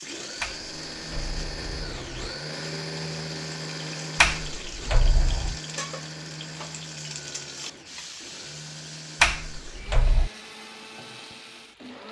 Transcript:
(no speech)